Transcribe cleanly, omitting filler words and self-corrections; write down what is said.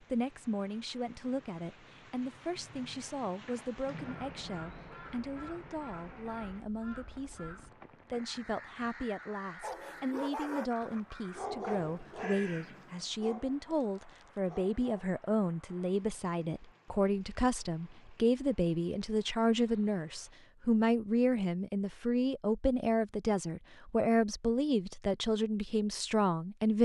The next morning she went to look at it, and the first thing she saw was the broken eggshell and a little doll lying among the pieces. Then she felt happy at last, and leaving the doll in peace to grow, waited, as she had been told, for a baby of her own to lay beside it. According to custom, gave the baby into the charge of a nurse, who might rear him in the free, open air of the desert, where Arabs believed that children became strong and